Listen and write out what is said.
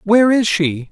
Where is she?